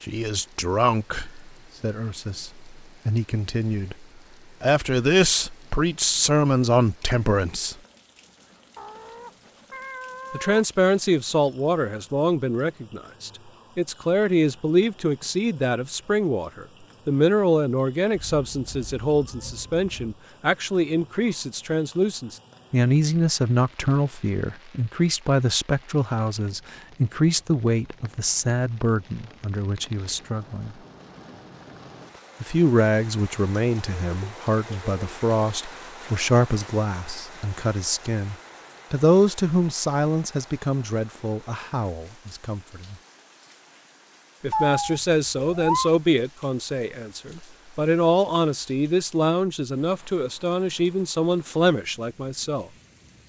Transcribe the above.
She is drunk, said Ursus, and he continued, After this, preach sermons on temperance. The transparency of salt water has long been recognized. Its clarity is believed to exceed that of spring water. The mineral and organic substances it holds in suspension actually increase its translucency. The uneasiness of nocturnal fear, increased by the spectral houses, increased the weight of the sad burden under which he was struggling. The few rags which remained to him, hardened by the frost, were sharp as glass and cut his skin. To those to whom silence has become dreadful, a howl is comforting. If master says so, then so be it, Conseil answered. But in all honesty, this lounge is enough to astonish even someone Flemish like myself.